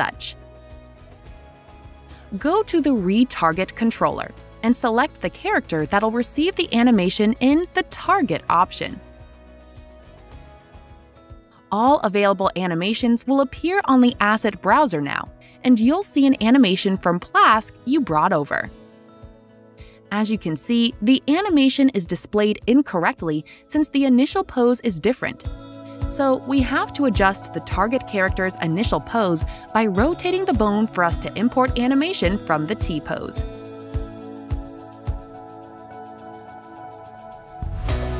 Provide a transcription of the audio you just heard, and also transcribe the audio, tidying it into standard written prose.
touch. Go to the Retarget controller and select the character that'll receive the animation in the Target option. All available animations will appear on the asset browser now, and you'll see an animation from Plask you brought over. As you can see, the animation is displayed incorrectly since the initial pose is different. So we have to adjust the target character's initial pose by rotating the bone for us to import animation from the T-pose.